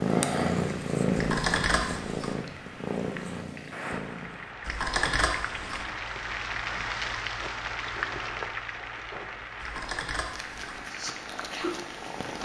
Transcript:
(no speech)